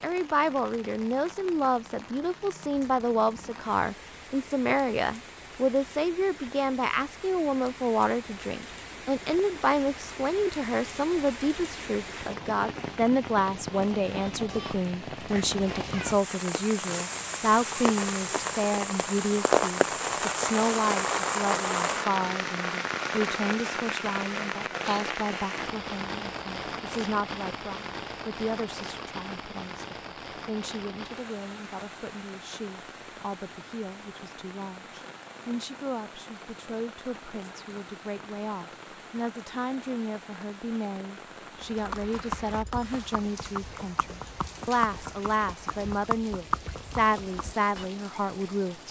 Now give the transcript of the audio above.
Every Bible reader knows and loves that beautiful scene by the well of Sychar in Samaria, where the Savior began by asking a woman for water to drink, and ended by explaining to her some of the deepest truths of God. Then the glass one day answered the queen, when she went to consult it as usual: "Thou, queen, mayst fair and beauteous be, but Snow white is lovely and far than thee." He returned his horse round, and brought false bride back to her home, and cried: "This is not the right bride. Let the other sister try and put on the slipper." Then she went into the room and got her foot into his shoe, all but the heel, which was too large. When she grew up she was betrothed to a prince who lived a great way off, and as the time drew near for her to be married, she got ready to set off on her journey to his country. Alas, alas! if thy mother knew it, sadly, sadly her heart would rue it.